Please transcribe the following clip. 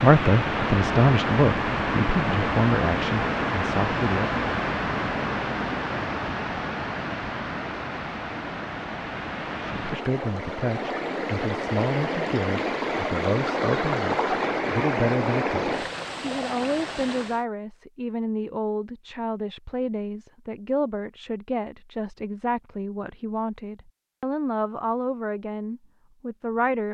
Martha, with an astonished look, repeated her former action and softly left. She pushed open with a touch into a small empty garret with a low sloping roof, little better than a cupboard. He had always been desirous, even in the old, childish playdays, that Gilbert should get just exactly what he wanted. Fell in love all over again with the writer